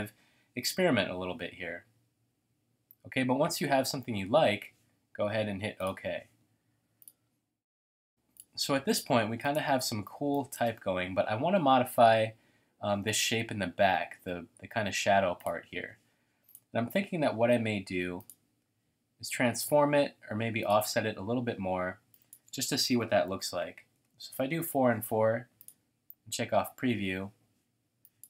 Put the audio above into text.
experiment a little bit here. Okay, but once you have something you like, go ahead and hit OK. So at this point, we kind of have some cool type going, but I want to modify this shape in the back, the kind of shadow part here. And I'm thinking that what I may do is transform it, or maybe offset it a little bit more, just to see what that looks like. So if I do 4 and 4, and check off preview,